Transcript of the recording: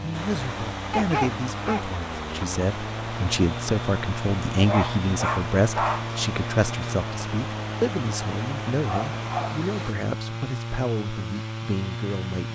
"You miserable, vanities earthworms," she said, when she had so far controlled the angry heavings of her breast that she could trust herself to speak. "Live in this home, and know him. You know, perhaps, what his power with a weak, vain girl might